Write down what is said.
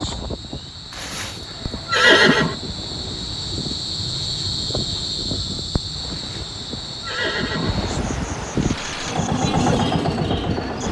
(no speech)